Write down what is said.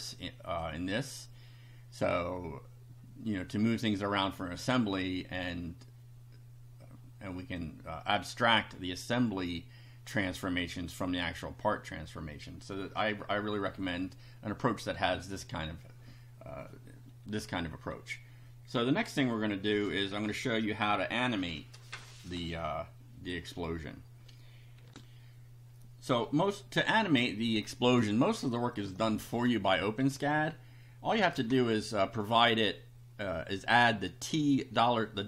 in this. So, to move things around for an assembly, and we can abstract the assembly transformations from the actual part transformation. So I really recommend an approach that has this kind of approach. So the next thing we're going to do is I'm going to show you how to animate the explosion. So to animate the explosion, most of the work is done for you by OpenSCAD. All you have to do is provide it, is add the